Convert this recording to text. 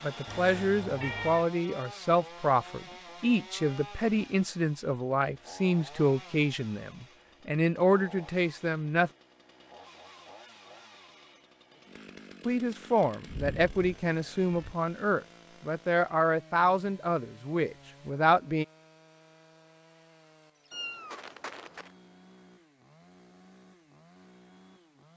but the pleasures of equality are self-proffered. Each of the petty incidents of life seems to occasion them, and in order to taste them nothing completest form that equity can assume upon earth, but there are 1,000 others which, without being